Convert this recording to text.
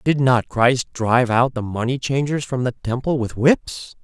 Did not Christ drive out the money changers from the temple with whips?